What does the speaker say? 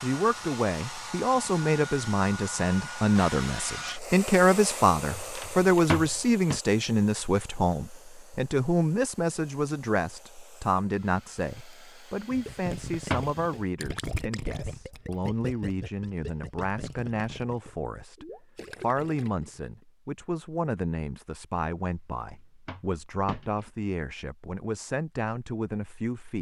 he worked away, he also made up his mind to send another message, in care of his father, for there was a receiving station in the Swift home, and to whom this message was addressed, Tom did not say. But we fancy some of our readers can guess. Lonely region near the Nebraska National Forest. Farley Munson, which was one of the names the spy went by, was dropped off the airship when it was sent down to within a few feet